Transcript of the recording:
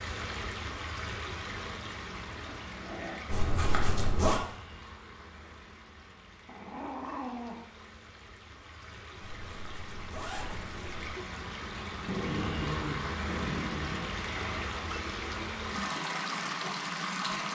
(no speech)